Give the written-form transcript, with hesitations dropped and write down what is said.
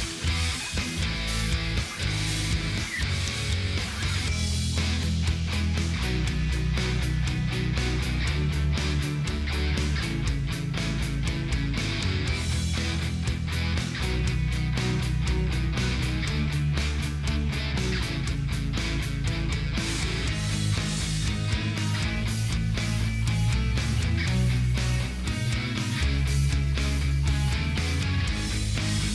(no speech)